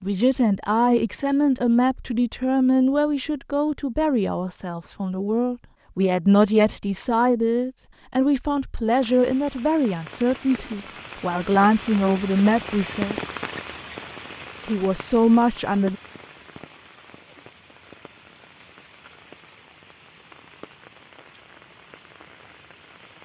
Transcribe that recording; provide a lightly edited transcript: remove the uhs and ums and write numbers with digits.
Bridget and I examined a map to determine where we should go to bury ourselves from the world. We had not yet decided, and we found pleasure in that very uncertainty. While glancing over the map, we said, "He was so much under..."